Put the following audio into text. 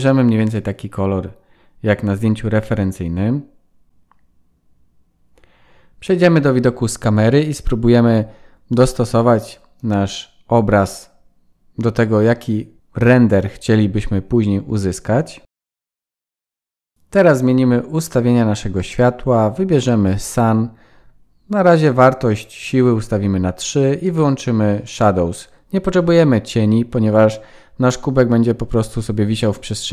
Bierzemy mniej więcej taki kolor jak na zdjęciu referencyjnym. Przejdziemy do widoku z kamery i spróbujemy dostosować nasz obraz do tego, jaki render chcielibyśmy później uzyskać. Teraz zmienimy ustawienia naszego światła, wybierzemy Sun. Na razie wartość siły ustawimy na 3 i wyłączymy Shadows. Nie potrzebujemy cieni, ponieważ nasz kubek będzie po prostu sobie wisiał w przestrzeni.